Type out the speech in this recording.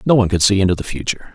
No one could see into the future.